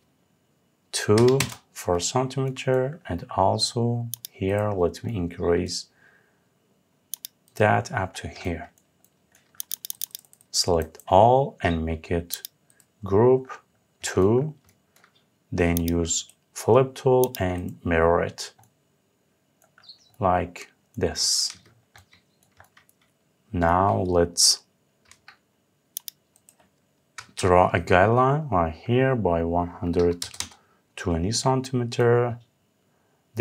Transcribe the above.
2 4 centimeter, and also here let me increase that up to here. Select all and make it group 2, then use flip tool and mirror it like this. Now let's draw a guideline right here by 120 centimeter.